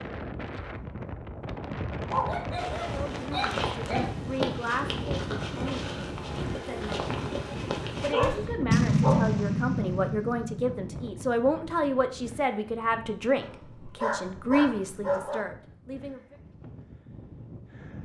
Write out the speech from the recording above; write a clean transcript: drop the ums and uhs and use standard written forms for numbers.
Free glass but it isn't good manners to tell your company what you're going to give them to eat, so I won't tell you what she said we could have to drink. Kitchen grievously disturbed, leaving